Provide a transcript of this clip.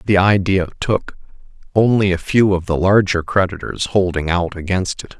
The idea took only a few of the larger creditors holding out against it.